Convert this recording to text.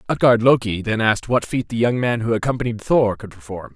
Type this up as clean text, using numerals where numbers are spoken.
Utgard Loki then asked what feat the young man who accompanied Thor could perform.